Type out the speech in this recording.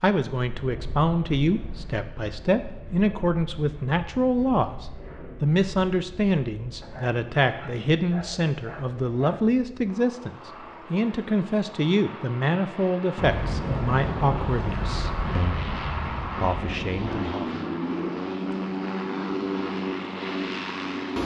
I was going to expound to you, step by step, in accordance with natural laws, the misunderstandings that attack the hidden center of the loveliest existence, and to confess to you the manifold effects of my awkwardness. Half ashamed and half